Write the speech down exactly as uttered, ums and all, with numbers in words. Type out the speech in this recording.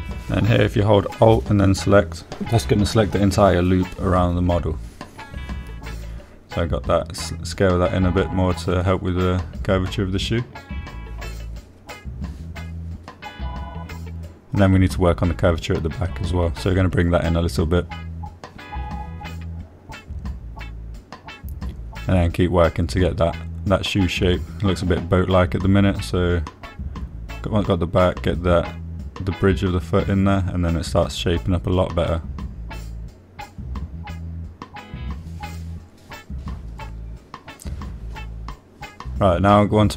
And here if you hold Alt and then select, that's going to select the entire loop around the model. So I got that, scale that in a bit more to help with the curvature of the shoe. And then we need to work on the curvature at the back as well, so we're going to bring that in a little bit. And then keep working to get that, that shoe shape. It looks a bit boat-like at the minute, so got, got the back, get that the bridge of the foot in there, and then it starts shaping up a lot better. Right, now I'll go on to